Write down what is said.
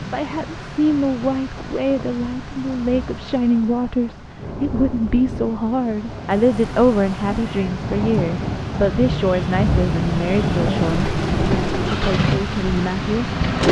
If I hadn't seen the white way, the light in the lake of shining waters, it wouldn't be so hard. I lived it over in happy dreams for years, but this shore is nicer than Marysville shore. She played Matthew.